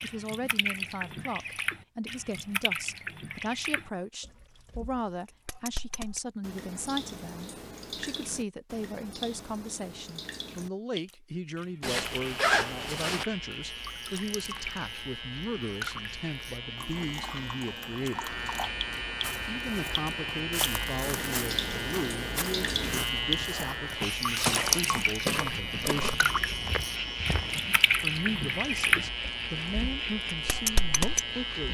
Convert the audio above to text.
It was already nearly 5 o'clock, and it was getting dusk, but as she approached, or rather, as she came suddenly within sight of them, she could see that they were in close conversation. From the lake he journeyed westward, not without adventures, for he was attacked with murderous intent by the beings whom he had created. Even the complicated mythology of Peru yields to the judicious application of these principles of interpretation. For new devices, the man who can see most quickly